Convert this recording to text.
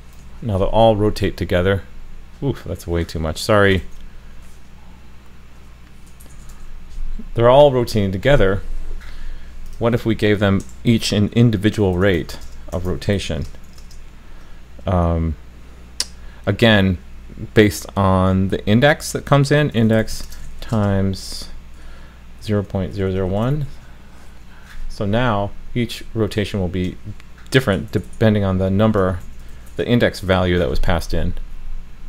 Now they'll all rotate together. Oof, that's way too much. Sorry. They're all rotating together. What if we gave them each an individual rate of rotation? Again, based on the index that comes in, index times 0.001. So now each rotation will be different depending on the number, the index value that was passed in.